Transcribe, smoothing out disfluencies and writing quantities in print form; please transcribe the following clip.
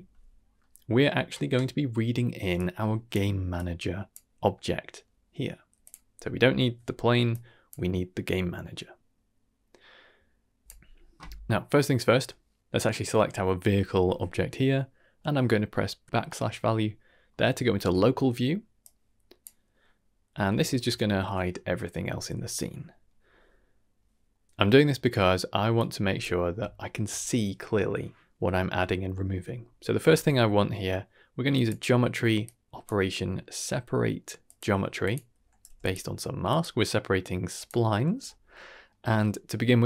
we're actually going to be reading in our game manager object here. So we don't need the plane, we need the game manager. Now, first things first, let's actually select our vehicle object here, and I'm going to press \value there to go into local view. And this is just going to hide everything else in the scene. I'm doing this because I want to make sure that I can see clearly what I'm adding and removing. So the first thing I want here, we're going to use a geometry operation separate geometry based on some mask. We're separating splines. And to begin